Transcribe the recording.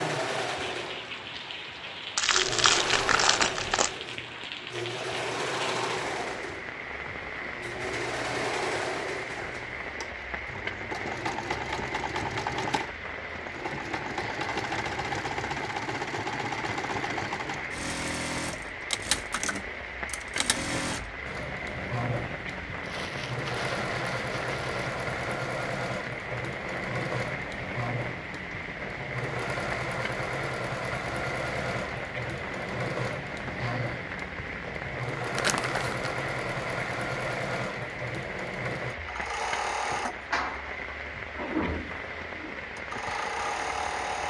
(no speech)